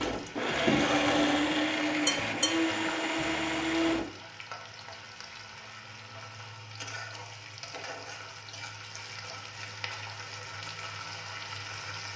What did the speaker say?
(no speech)